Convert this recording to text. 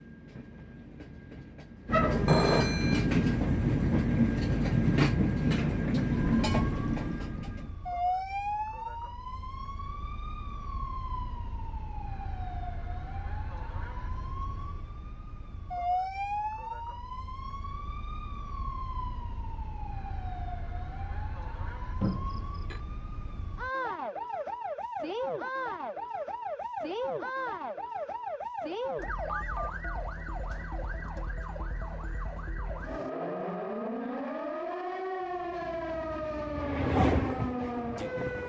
(no speech)